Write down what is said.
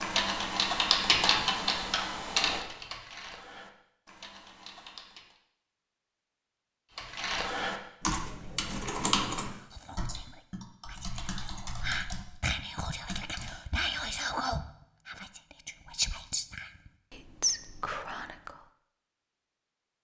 (no speech)